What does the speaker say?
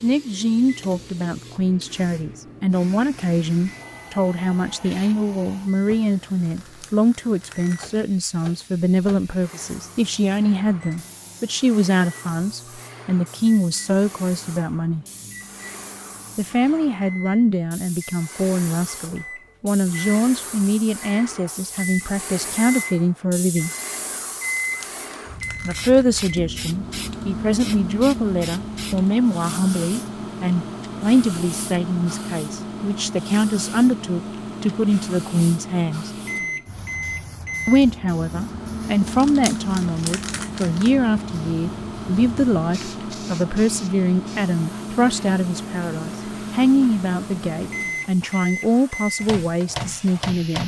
Nick Jean talked about the Queen's charities, and on one occasion told how much the amiable Marie Antoinette longed to expend certain sums for benevolent purposes if she only had them, but she was out of funds, and the king was so close about money. The family had run down and become poor and rascally, one of Jean's immediate ancestors having practiced counterfeiting for a living. A further suggestion, he presently drew up a letter or memoir humbly and plaintively stating his case, which the Countess undertook to put into the Queen's hands. He went, however, and from that time onward, for year after year, lived the life of a persevering Adam thrust out of his paradise, hanging about the gate and trying all possible ways to sneak in again.